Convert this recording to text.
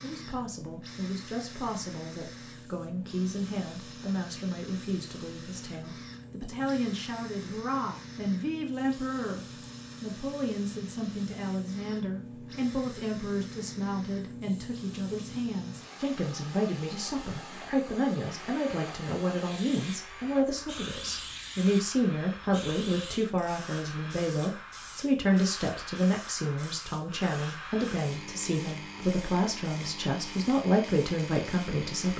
It was just possible that, going keys in hand, the master might refuse to believe his tale. The battalion shouted "Hurrah!" and "Vive l'Empereur!" Napoleon said something to Alexander, and both emperors dismounted and took each other's hands. "Jenkins invited me to supper," cried Benanios, "and I'd like to know what it all means, and where the supper is." The new senior, Huntley, lived too far off for his lumbago, so he turned his steps to the next senior's, Tom Channing, and begged to see him, for the plaster on his chest was not likely to invite company to supper.